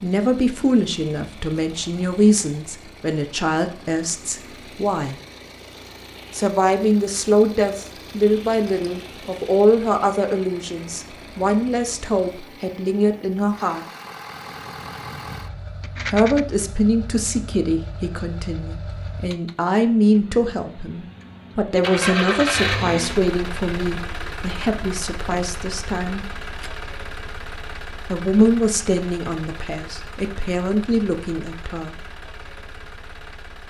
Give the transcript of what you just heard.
Never be foolish enough to mention your reasons when a child asks why. Surviving the slow death, little by little, of all her other illusions, one last hope had lingered in her heart. Herbert is pinning to see Kitty, he continued, and I mean to help him. But there was another surprise waiting for me, a happy surprise this time. A woman was standing on the path, apparently looking at her.